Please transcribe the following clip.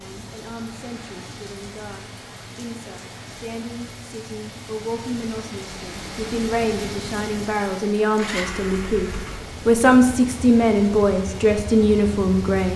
and armed sentries within guard, inside, standing, sitting, or walking monotonously within range of the shining barrels in the armchest on the poop, were some 60 men and boys dressed in uniform grey.